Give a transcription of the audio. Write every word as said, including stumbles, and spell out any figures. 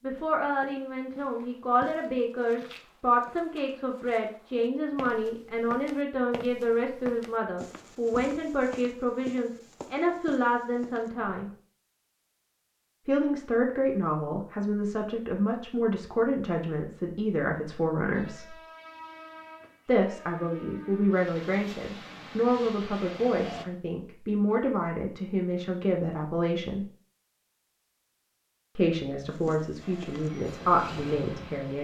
Before Ali went home, he called at a baker's, bought some cakes of bread, changed his money, and on his return gave the rest to his mother, who went and purchased provisions enough to last them some time. Fielding's third great novel has been the subject of much more discordant judgments than either of its forerunners. This, I believe, will be readily granted, nor will the public voice, I think, be more divided to whom they shall give that appellation. Cation as to Florence's future movements ought to be made to Harriet.